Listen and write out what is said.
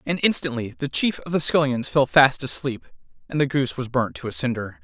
and instantly the chief of the scullions fell fast asleep, and the goose was burnt to a cinder.